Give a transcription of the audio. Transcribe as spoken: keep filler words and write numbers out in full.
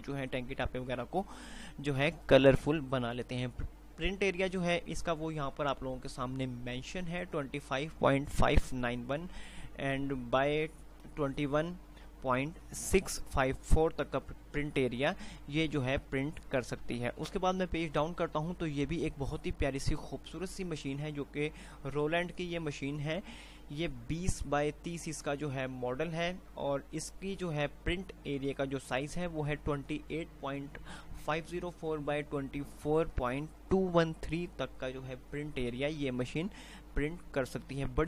जो है टैंकी टापे वगैरह को जो है कलरफुल बना लेते हैं। प्रिंट एरिया जो है इसका वो यहाँ पर आप लोगों के सामने मेंशन है twenty five point five nine one and by twenty one point six five four तक का प्रिंट एरिया ये जो है प्रिंट कर सकती है। उसके बाद मैं पेज डाउन करता हूँ तो ये भी एक बहुत ही प्यारी सी खूबसूरत सी मशीन है जो कि रोलैंड की ये मशीन है। ये बीस बाय तीस इसका जो है मॉडल है और इसकी जो है प्रिंट एरिया का जो साइज़ है वो है twenty eight point five zero four by twenty four point two one three तक का जो है प्रिंट एरिया ये मशीन प्रिंट कर सकती है। बड़ी